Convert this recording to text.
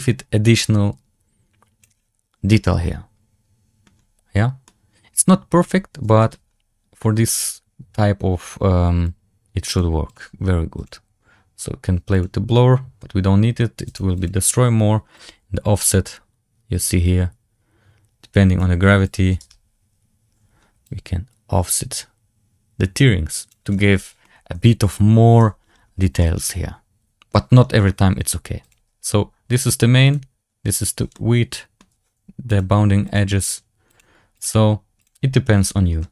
with additional detail here. Yeah, it's not perfect, but for this type of it should work very good. So can play with the blur, but we don't need it. It will be destroy more. The offset you see here, depending on the gravity, we can offset the tearings to give a bit of more details here, but not every time it's okay. So this is the main, this is the width, the bounding edges. So it depends on you.